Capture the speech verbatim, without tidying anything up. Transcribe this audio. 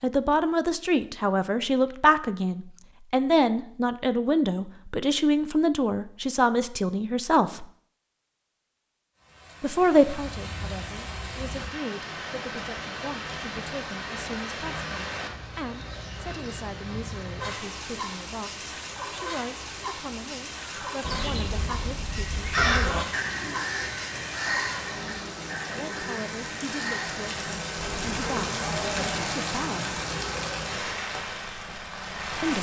At the bottom of the street, however, she looked back again, and then, not at a window, but issuing from the door, she saw Miss Tilney herself. Before they parted, however, it was agreed that the projected walk should be taken as soon as possible, and, setting aside the misery of these frequent walks, she was, upon the whole, left one of the happiest creatures in the world. Yet, however, he did look towards her, and he bowed. Good bye.